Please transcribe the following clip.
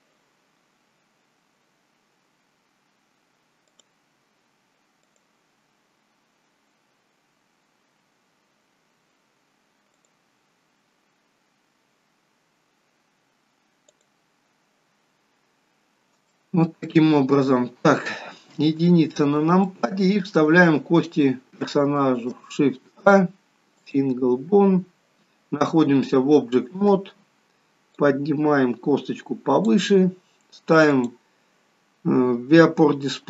Вот таким образом. Так, единица на нампаде и вставляем кости персонажу. Shift-A, Single Bone. Находимся в Object Mode. Поднимаем косточку повыше. Ставим Viewport Display.